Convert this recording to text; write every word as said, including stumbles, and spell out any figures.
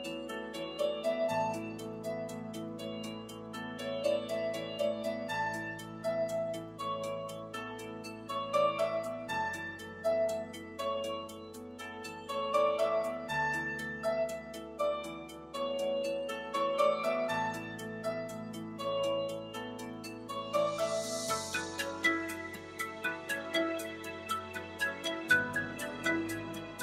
(no speech)